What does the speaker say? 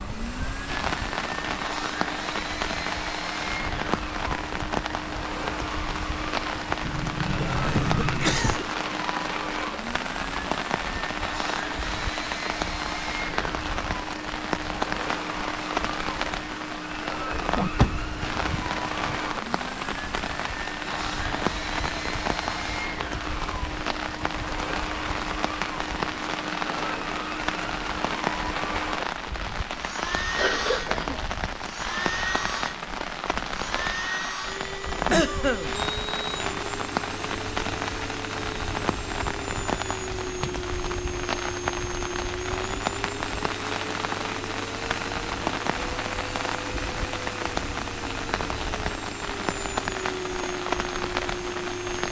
(no speech)